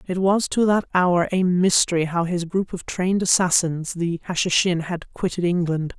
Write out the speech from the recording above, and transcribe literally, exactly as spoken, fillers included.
It was to that hour a mystery how his group of trained assassins, the Hashishin, had quitted England.